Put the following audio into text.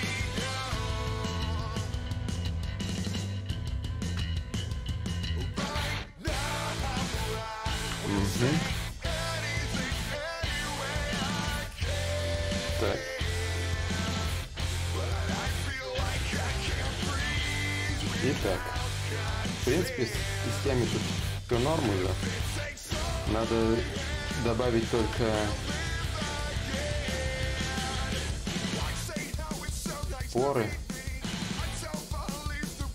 Так. Итак, в принципе, с частями тут все норм уже. Надо добавить только поры.